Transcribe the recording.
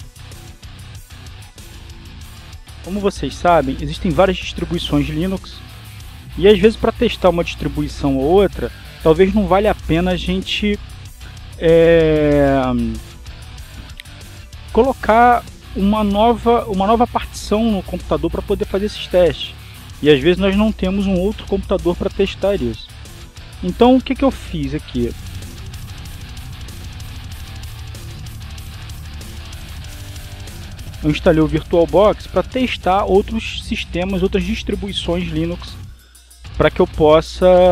Como vocês sabem, existem várias distribuições de Linux e às vezes para testar uma distribuição ou outra, talvez não valha a pena a gente colocar uma nova partição no computador para poder fazer esses testes. E às vezes nós não temos um outro computador para testar isso. Então o que eu fiz aqui? Eu instalei o VirtualBox para testar outros sistemas, outras distribuições Linux, para que eu possa